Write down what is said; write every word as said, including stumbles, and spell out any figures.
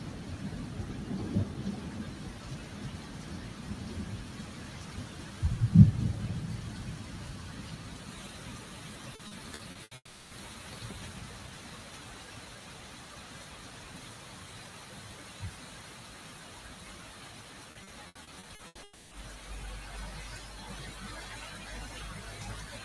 (no speech)